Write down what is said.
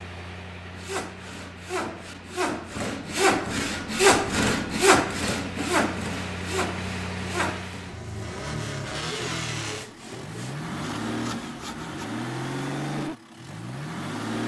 (no speech)